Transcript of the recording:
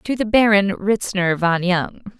to the Baron Ritzner von Jung.